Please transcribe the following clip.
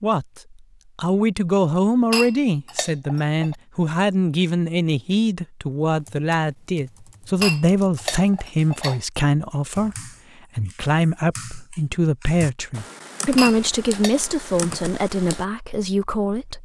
"What? Are we to go home already?" said the man, who hadn't given any heed to what the lad did. So the devil thanked him for his kind offer and climbed up into the pear tree. "You've managed to give Mr. Thornton a dinner back, as you call it,"